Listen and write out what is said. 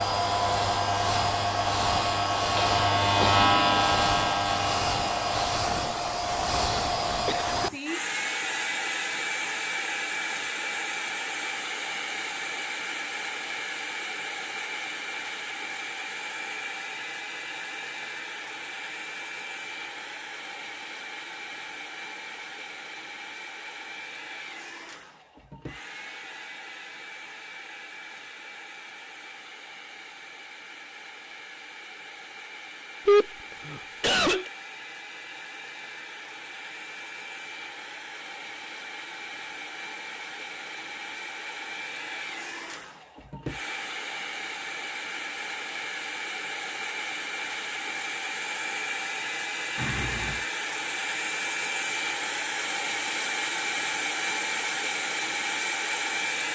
See?